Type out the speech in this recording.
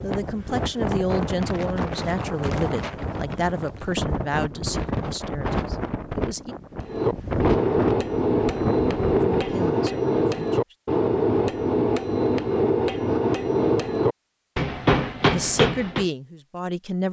though the complexion of the old gentlewoman was naturally livid, like that of a person vowed to secret austerities. It was paleness over her features. The sacred being whose body can never